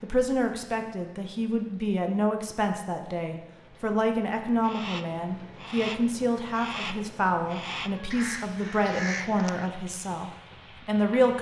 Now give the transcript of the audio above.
The prisoner expected that he would be at no expense that day, for like an economical man, he had concealed half of his fowl and a piece of the bread in the corner of his cell. And the real